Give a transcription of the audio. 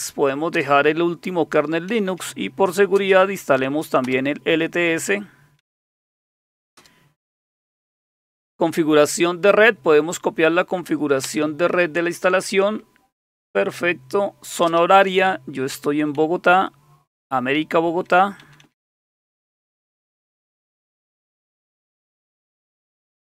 Podemos dejar el último kernel Linux y por seguridad instalemos también el LTS. Configuración de red, podemos copiar la configuración de red de la instalación. Perfecto. Zona horaria, yo estoy en Bogotá, América Bogotá.